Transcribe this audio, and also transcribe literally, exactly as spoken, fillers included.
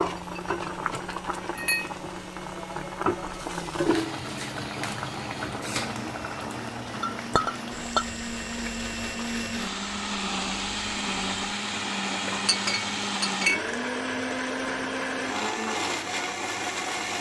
(no speech)